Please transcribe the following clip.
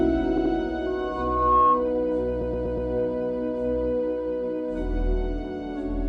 (no speech)